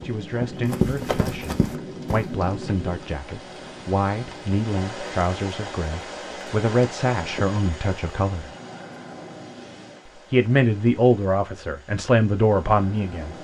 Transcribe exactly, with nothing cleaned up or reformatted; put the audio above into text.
She was dressed in Earth fashion, white blouse and dark jacket, wide, knee-length trousers of gray, with a red sash her own touch of color. He admitted the older officer and slammed the door upon me again.